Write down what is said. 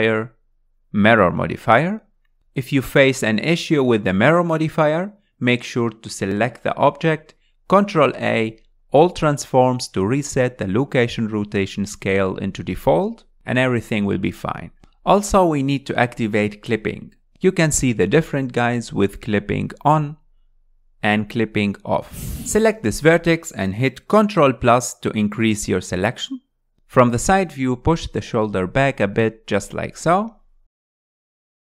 mirror modifier. If you face an issue with the mirror modifier, make sure to select the object, Ctrl-A, all transforms to reset the location rotation scale into default, and everything will be fine. Also, we need to activate clipping. You can see the different guides with clipping on and clipping off. Select this vertex and hit Ctrl+ to increase your selection. From the side view, push the shoulder back a bit, just like so.